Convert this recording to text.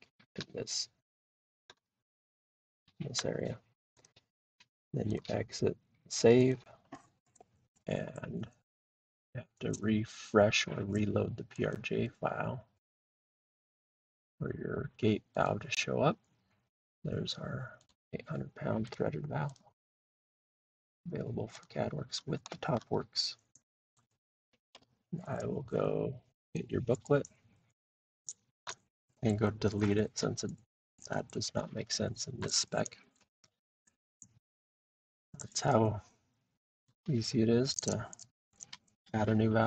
this area. Then you exit save, and you have to refresh or reload the PRJ file for your gate valve to show up. There's our 800-pound threaded valve available for CADWorks with the TopWorks. I will go get your booklet and go delete it since that does not make sense in this spec. That's how easy it is to add a new valve.